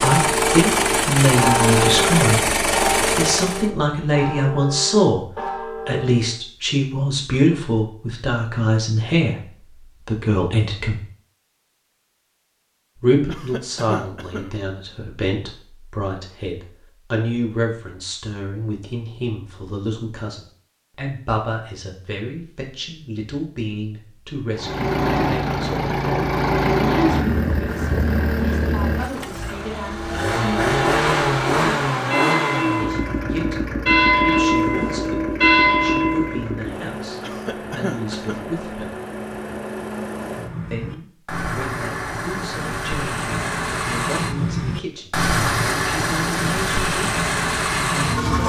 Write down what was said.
I think the lady you describe is something like a lady I once saw. At least she was beautiful with dark eyes and hair. The girl entered. Rupert looked silently down at her bent, bright head, a new reverence stirring within him for the little cousin. And Baba is a very fetching little being to rescue the neighbours. Yet, if she was good, she would be in the house, and Elizabeth with her. Then, when that also changed, and one was in the kitchen, she found